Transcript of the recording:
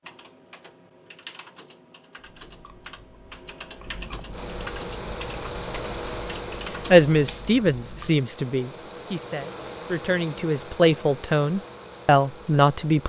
As Ms. Stevens seems to be, he said, returning to his playful tone. Well, not to be